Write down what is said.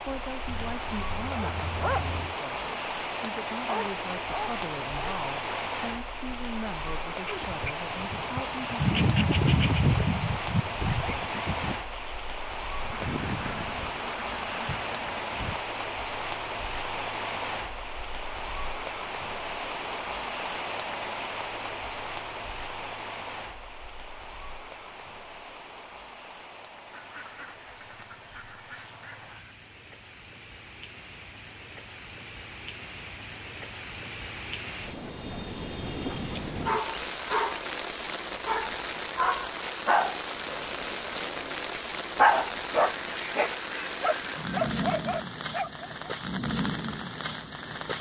For though he liked the armour of Robin le Fort, he did not always like the trouble it involved, and he remembered with a shudder that Miss Houghton had once told him